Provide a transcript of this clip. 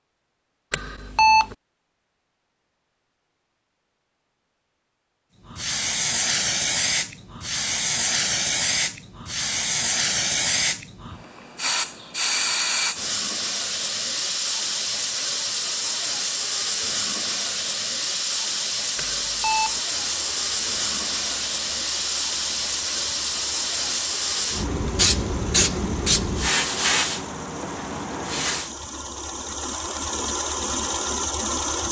(no speech)